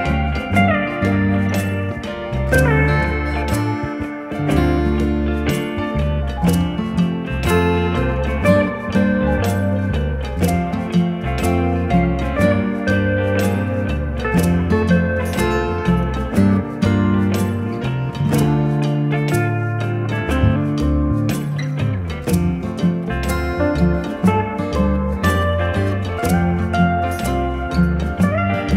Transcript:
(no speech)